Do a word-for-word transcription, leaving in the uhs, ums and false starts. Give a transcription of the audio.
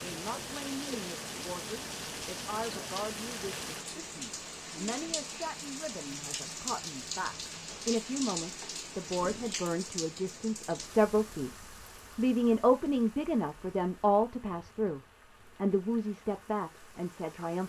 Do not blame me, Mister Wardley, if I regard you with suspicion. Many a satin ribbon has a cotton back. In a few moments, the board had burned to a distance of several feet, leaving an opening big enough for them all to pass through, and the Woozy stepped back and said triumphantly,